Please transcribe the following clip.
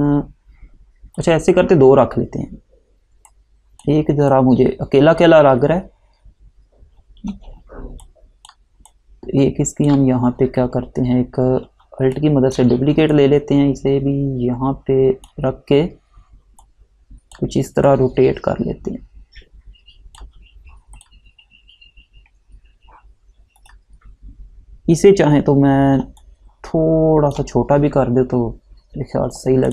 अच्छा ऐसे करते 2 रख लेते हैं, एक ज़रा मुझे अकेला अकेला लग रहा है, एक इसकी हम यहाँ पे क्या करते हैं, एक अल्ट की मदद से डुप्लीकेट ले लेते हैं, इसे भी यहाँ पे रख के कुछ इस तरह रोटेट कर लेते हैं। इसे चाहे तो मैं थोड़ा सा छोटा भी कर दे तो मेरे ख्याल सही लगे।